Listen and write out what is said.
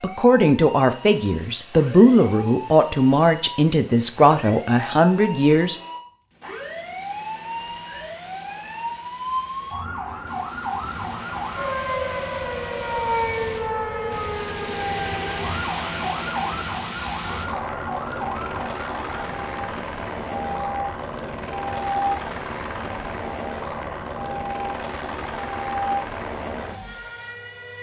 According to our figures, the Boolaroo ought to march into this grotto 100 years.